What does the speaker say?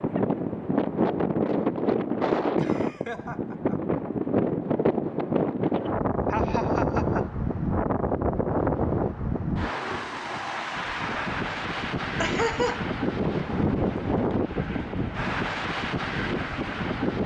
(no speech)